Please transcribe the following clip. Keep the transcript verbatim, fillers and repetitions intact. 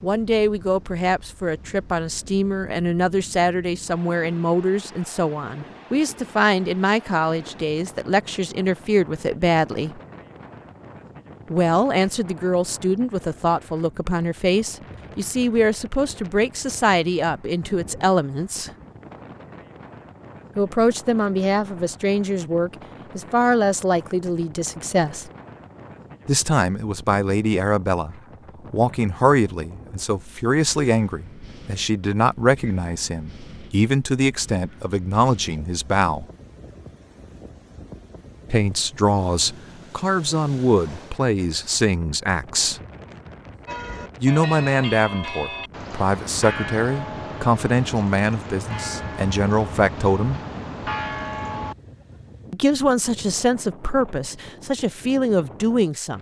One day we go perhaps for a trip on a steamer, and another Saturday somewhere in motors, and so on. We used to find in my college days that lectures interfered with it badly. Well, answered the girl student with a thoughtful look upon her face, you see, we are supposed to break society up into its elements. To approach them on behalf of a stranger's work is far less likely to lead to success. This time it was by Lady Arabella, walking hurriedly and so furiously angry that she did not recognize him, even to the extent of acknowledging his bow. Paints, draws, carves on wood, plays, sings, acts. You know my man Davenport, private secretary, confidential man of business, and general factotum? It gives one such a sense of purpose, such a feeling of doing something.